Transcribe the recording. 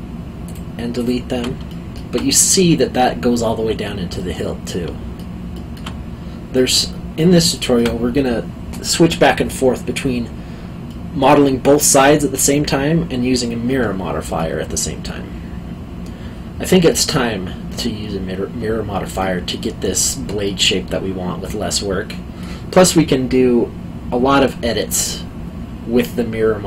and delete them. But you see that that goes all the way down into the hill too. In this tutorial, we're going to switch back and forth between modeling both sides at the same time and using a mirror modifier at the same time. I think it's time to use a mirror modifier to get this blade shape that we want with less work. Plus we can do a lot of edits with the mirror